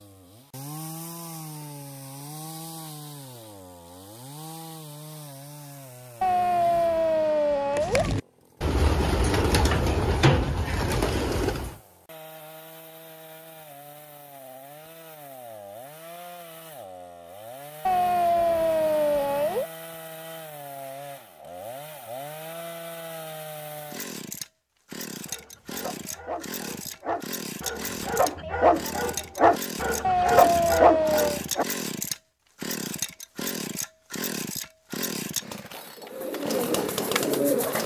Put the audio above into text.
(no speech)